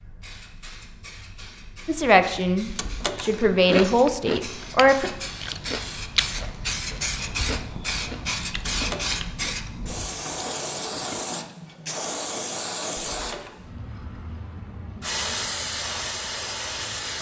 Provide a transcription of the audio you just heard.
This erection should pervade a whole state, or